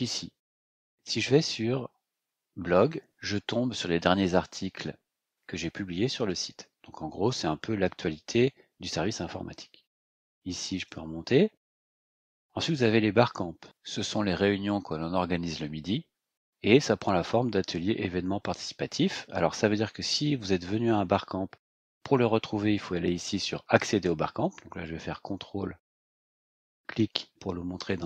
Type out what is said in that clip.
ici. Si je vais sur blog, je tombe sur les derniers articles que j'ai publiés sur le site. Donc en gros, c'est un peu l'actualité du service informatique. Ici, je peux remonter. Ensuite, vous avez les barcamps. Ce sont les réunions que l'on organise le midi et ça prend la forme d'ateliers événements participatifs. Alors ça veut dire que si vous êtes venu à un barcamp, pour le retrouver, il faut aller ici sur accéder au barcamp. Donc là, je vais faire CTRL, clic pour le montrer dans